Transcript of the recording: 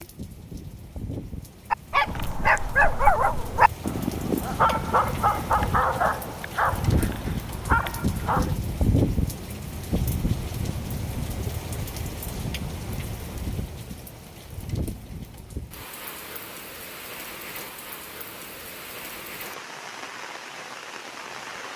(no speech)